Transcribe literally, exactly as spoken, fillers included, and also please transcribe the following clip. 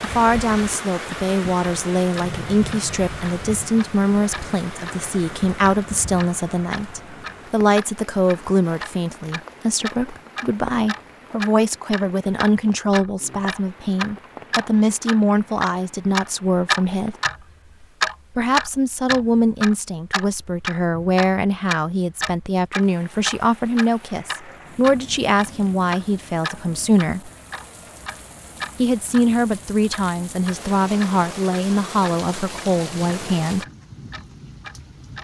Far down the slope, the bay waters lay like an inky strip, and the distant murmurous plaint of the sea came out of the stillness of the night. The lights at the cove glimmered faintly. "Esterbrook, goodbye." Her voice quivered with an uncontrollable spasm of pain, but the misty, mournful eyes did not swerve from his. Perhaps some subtle woman instinct whispered to her where and how he had spent the afternoon, for she offered him no kiss, nor did she ask him why he had failed to come sooner. He had seen her but three times, and his throbbing heart lay in the hollow of her cold, white hand.